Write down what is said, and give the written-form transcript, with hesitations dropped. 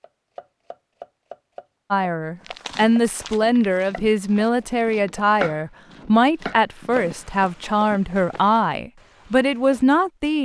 and the splendor of his military attire might at first have charmed her eye, but it was not these